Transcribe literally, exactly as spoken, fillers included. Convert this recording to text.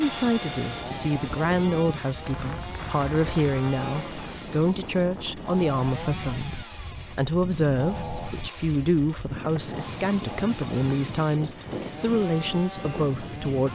sight it is to see the grand old housekeeper, harder of hearing now, going to church on the arm of her son, and to observe, which few do, for the house is scant of company in these times, the relations of both towards